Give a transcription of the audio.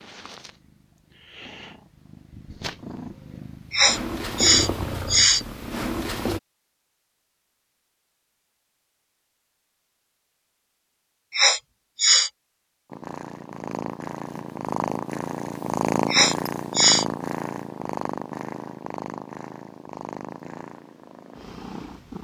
(no speech)